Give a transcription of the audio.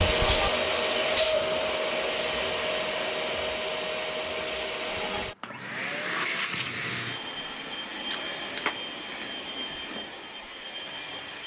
(no speech)